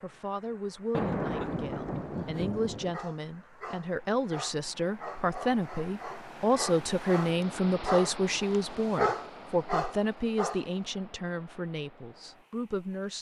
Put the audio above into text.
Her father was William Nightingale, an English gentleman, and her elder sister, Parthenope, also took her name from the place where she was born, for Parthenope is the ancient term for Naples. Group of nurses